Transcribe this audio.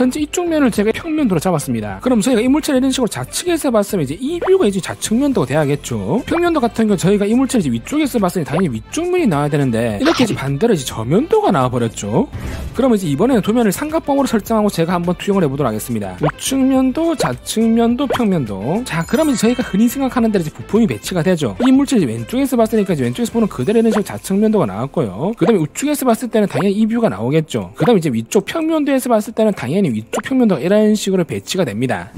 현재 이쪽 면을 제가 평면도로 잡았습니다. 그럼 저희가 이 물체를 이런 식으로 좌측에서 봤으면 이제 이 뷰가 이제 좌측면도가 돼야겠죠. 평면도 같은 경우 저희가 이 물체를 이제 위쪽에서 봤으니 당연히 위쪽 면이 나와야 되는데 이렇게 이제 반대로 이제 저면도가 나와버렸죠. 그러면 이제 이번에는 도면을 삼각형으로 설정하고 제가 한번 투영을 해보도록 하겠습니다. 우측면도, 좌측면도, 평면도. 자, 그러면 이제 저희가 흔히 생각하는 대로 이제 부품이 배치가 되죠. 이 물체를 이제 왼쪽에서 봤으니까 이제 왼쪽에서 보는 그대로 이런 식으로 좌측면도가 나왔고요. 그 다음에 우측에서 봤을 때는 당연히 이 뷰가 나오겠죠. 그 다음에 이제 위쪽 평면도에서 봤을 때는 당연히 위쪽 평면도가 이런 식으로 배치가 됩니다.